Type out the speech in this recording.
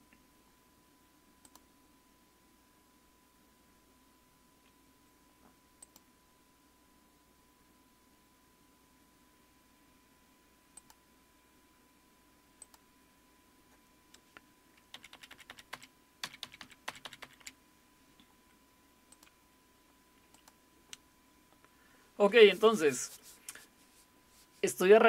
Ok, entonces, estoy